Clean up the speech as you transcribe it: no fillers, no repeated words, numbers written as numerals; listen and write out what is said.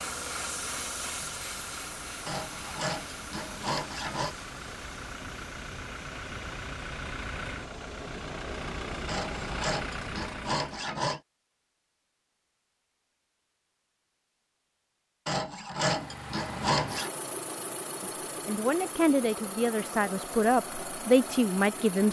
And when a candidate of the other side was put up, they too might give him